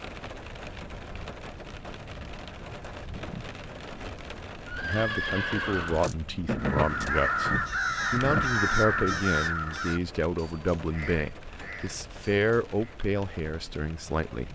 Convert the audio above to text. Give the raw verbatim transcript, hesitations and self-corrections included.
Have the country full of rotten teeth and rotten guts. He mounted to the parapet again and gazed out over Dublin Bay, his fair oak-pale hair stirring slightly.